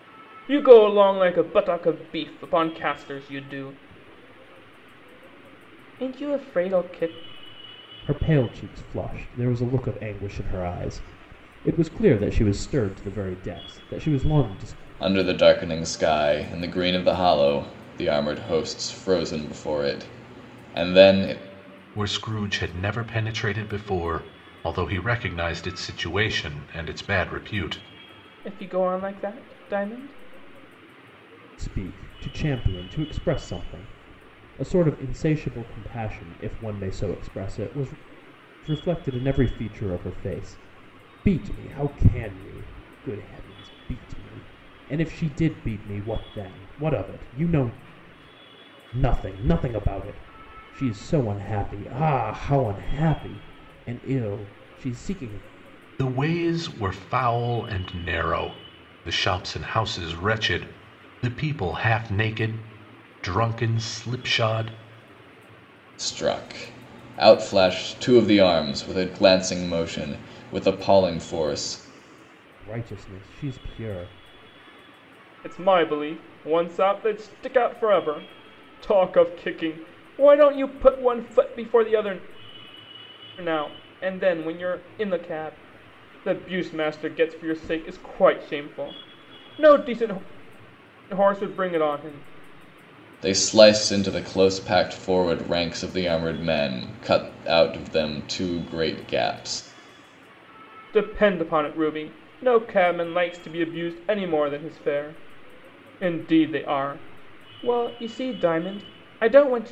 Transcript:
You go along like a buttock of beef upon castors, you do. Ain't you afraid I'll kick? Her pale cheeks flushed. There was a look of anguish in her eyes. It was clear that she was stirred to the very depths, that she was longing to... Under the darkening sky, in the green of the hollow, the armored hosts frozen before it. And then it... Where Scrooge had never penetrated before, although he recognized its situation and its bad repute. If you go on like that, Diamond? Speak, to champion, to express something. A sort of insatiable compassion, if one may so express it, was reflected in every feature of her face. Beat me, how can you? Good heavens, beat me. And if she did beat me, what then? What of it? You know nothing about it. She is so unhappy. Ah, how unhappy. And ill. She's seeking... The ways were foul and narrow, the shops and houses wretched, the people half-naked, drunken, slipshod. Struck. Out flashed two of the arms with a glancing motion, with appalling force. Righteousness, she's pure. It's my belief. Once out, they'd stick out forever. Talk of kicking. Why don't you put one foot before the other now, and then when you're in the cab? The abuse master gets for your sake is quite shameful. No decent horse would bring it on him. They sliced into the close-packed forward ranks of the armored men, cut out of them 2 great gaps. Depend upon it, Ruby, no cabman likes to be abused any more than his fare. Indeed they are. Well, you see, Diamond, I don't want to